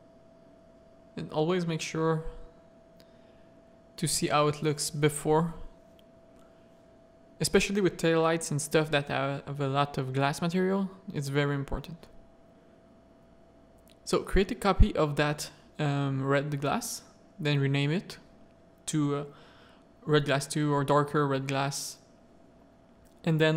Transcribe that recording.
And always make sure to see how it looks before, especially with taillights and stuff that have a lot of glass material. It's very important. So create a copy of that red glass, then rename it to red glass 2 or darker red glass, and then